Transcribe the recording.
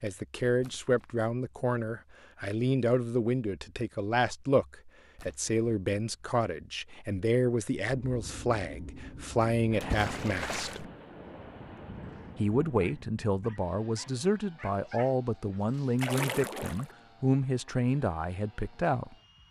As the carriage swept round the corner, I leaned out of the window to take a last look at Sailor Ben's cottage, and there was the Admiral's flag flying at half-mast. He would wait until the bar was deserted by all but the one lingering victim whom his trained eye had picked out.